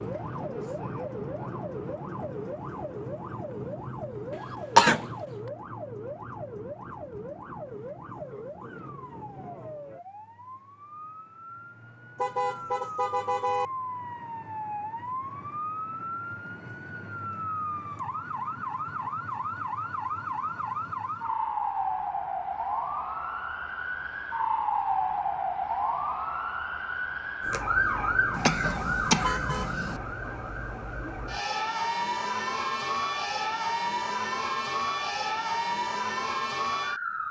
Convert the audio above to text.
(no speech)